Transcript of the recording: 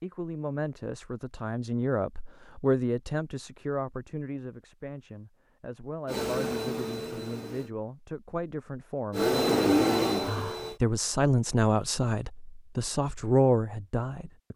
Equally momentous were the times in Europe where the attempt to secure opportunities of expansion as well as larger liberties for the individual took quite different forms. There was silence now outside. The soft roar had died.